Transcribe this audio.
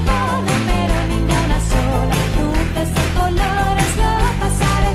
(no speech)